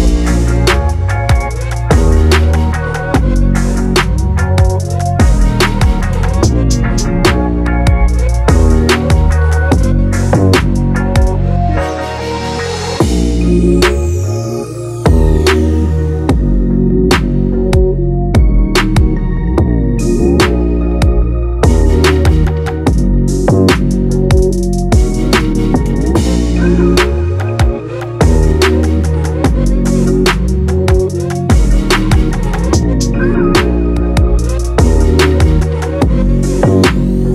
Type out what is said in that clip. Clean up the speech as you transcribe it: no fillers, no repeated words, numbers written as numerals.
(no speech)